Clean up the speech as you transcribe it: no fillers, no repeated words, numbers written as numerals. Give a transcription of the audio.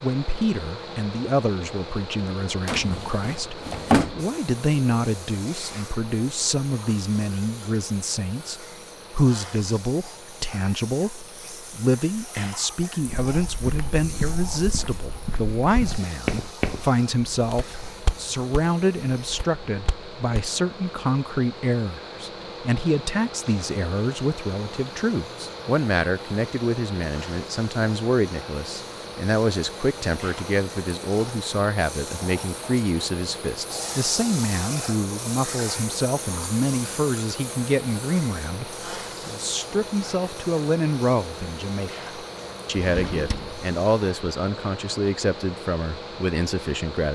When Peter and the others were preaching the resurrection of Christ, why did they not adduce and produce some of these many risen saints whose visible, tangible, living, and speaking evidence would have been irresistible? The wise man finds himself surrounded and obstructed by certain concrete errors, and he attacks these errors with relative truths. One matter connected with his management sometimes worried Nicholas, and that was his quick temper together with his old hussar habit of making free use of his fists. The same man who muffles himself in as many furs as he can get in Greenland will strip himself to a linen robe in Jamaica. She had a gift, and all this was unconsciously accepted from her with insufficient gratitude.